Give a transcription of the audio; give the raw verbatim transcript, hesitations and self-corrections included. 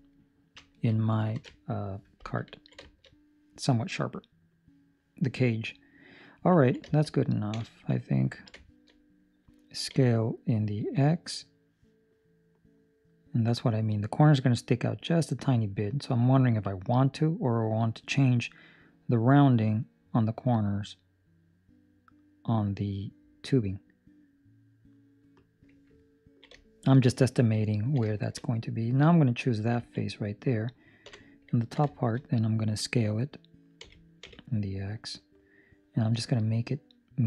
in my uh, cart. Somewhat sharper. The cage. All right, that's good enough, I think. Scale in the X. And that's what I mean. The corner is going to stick out just a tiny bit. So I'm wondering if I want to or I want to change the rounding on the corners on the tubing. I'm just estimating where that's going to be. Now I'm going to choose that face right there. In the top part, then I'm going to scale it in the X. And I'm just going to make it